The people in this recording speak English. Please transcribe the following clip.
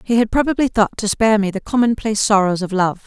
He had probably thought to spare me the commonplace sorrows of love,